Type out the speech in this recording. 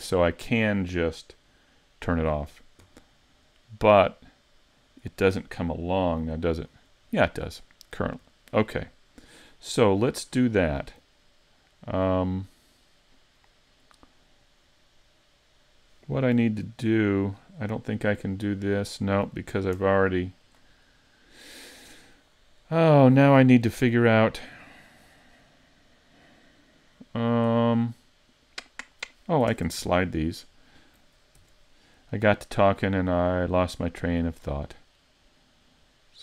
So I can just turn it off. But it doesn't come along now, does it? Yeah, it does. Current. Okay. So let's do that. What I need to do, I don't think I can do this. No, because I've already... Oh, now I need to figure out... Oh, I can slide these. I got to talking and I lost my train of thought.